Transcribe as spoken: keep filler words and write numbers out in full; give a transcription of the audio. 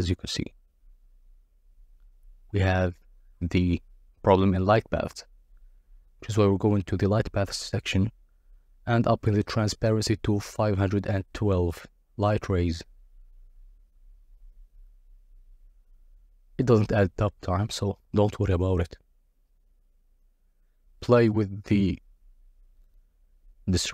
as you can see. We have the problem in light paths, which is why we're going to the light paths section and up in the transparency to five hundred twelve light rays. It doesn't add up time, so don't worry about it. Play with the distribution